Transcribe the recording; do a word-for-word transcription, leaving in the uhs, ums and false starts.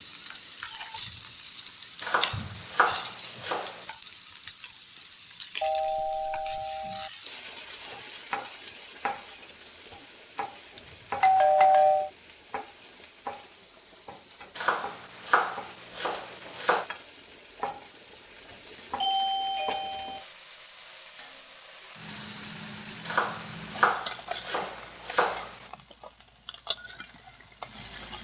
(no speech)